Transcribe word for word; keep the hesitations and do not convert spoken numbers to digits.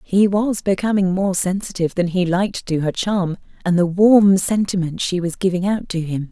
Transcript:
He was becoming more sensitive than he liked to her charm and the warm sentiment she was giving out to him.